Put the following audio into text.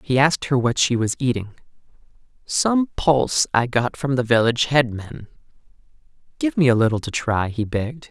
He asked her what she was eating. "Some pulse I got from the village headman." "Give me a little to try," he begged.